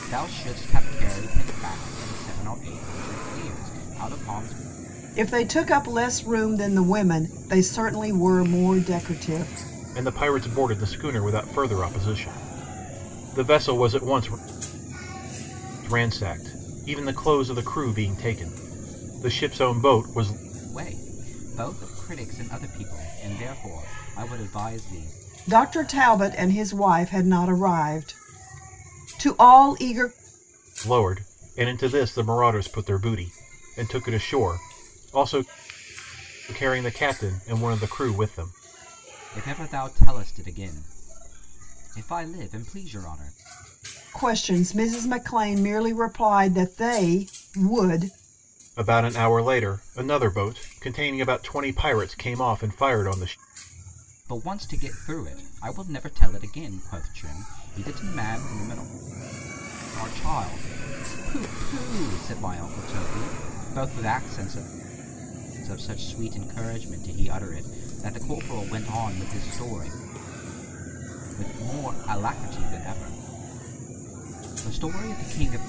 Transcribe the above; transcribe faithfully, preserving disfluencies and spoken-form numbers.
Thou shouldst have carried him back in seven or eight hundred years out of harm's way. If they took up less room than the women, they certainly were more decorative. And the pirates boarded the schooner without further opposition. The vessel was at once ransacked, even the clothes of the crew being taken. The ship's own boat was way, both of critics and other people, and therefore I would advise thee. Doctor Talbot and his wife had not arrived. To all eager lowered, and into this the marauders put their booty, and took it ashore, also carrying the captain and one of the crew with them. If ever thou tellest it again, if I live and please your honor. Questions, Missus McLean merely replied that they would. About an hour later, another boat, containing about twenty pirates, came off and fired on the ship. But once to get through it, I will never tell it again, quoth Trim, either to man, woman, or child. Pooh, pooh, said my Uncle Toby, both with accents of, of such sweet encouragement did he utter it, that the corporal went on with his story with more alacrity than ever. The story of the king of